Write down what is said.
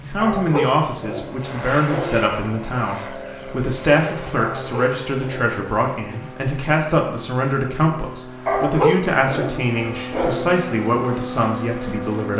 He found him in the offices which the Baron had set up in the town, with a staff of clerks to register the treasure brought in, and to cast up the surrendered account books, with a view to ascertaining precisely what were the sums yet to be delivered